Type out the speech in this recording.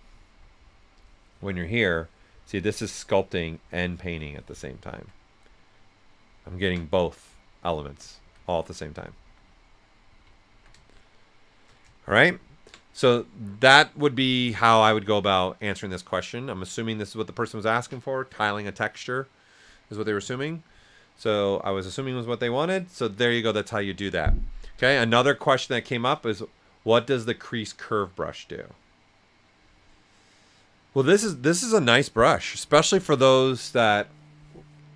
when you're here, see, this is sculpting and painting at the same time. I'm getting both elements all at the same time. All right. So that would be how I would go about answering this question. I'm assuming this is what the person was asking for. Tiling a texture is what they were assuming. So I was assuming it was what they wanted. So there you go. That's how you do that. Okay. Another question that came up is, what does the crease curve brush do? Well, this is a nice brush, especially for those that